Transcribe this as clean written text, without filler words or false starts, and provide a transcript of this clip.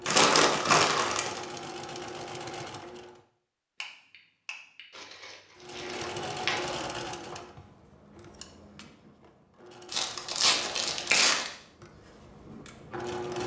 (no speech)